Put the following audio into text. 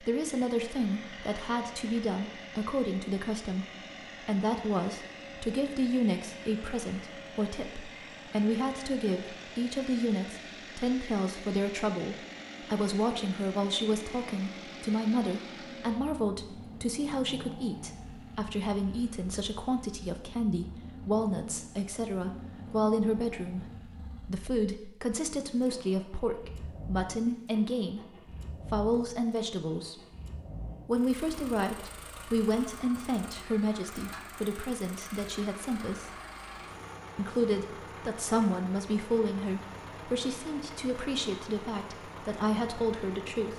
There is another thing that had to be done according to the custom, and that was to give the eunuchs a present or tip, and we had to give each of the eunuchs 10 taels for their trouble. I was watching her while she was talking to my mother and marveled to see how she could eat after having eaten such a quantity of candy, walnuts, etc. while in her bedroom. The food consisted mostly of pork, mutton, and game, fowls and vegetables. When we first arrived, we went and thanked Her Majesty for the present that she had sent us. Concluded that someone must be fooling her, for she seemed to appreciate the fact that I had told her the truth.